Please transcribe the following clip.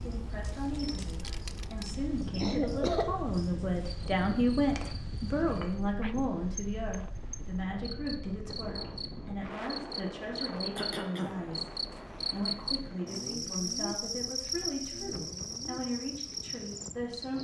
He crept on easily, and soon came to a little hollow in the wood. Down he went, burrowing like a mole into the earth. The magic root did its work, and at last the treasure lay before his eyes. He went quickly to see for himself if it was really true. And when he reached the tree, there